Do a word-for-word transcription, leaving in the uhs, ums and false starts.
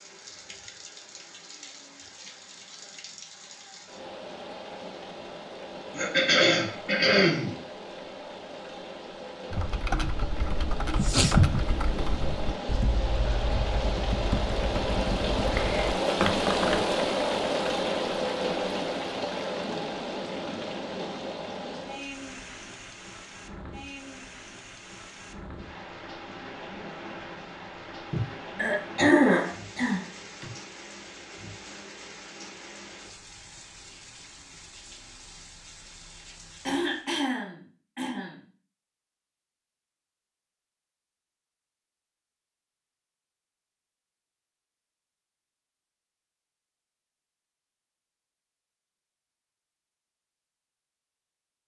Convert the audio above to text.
(no speech)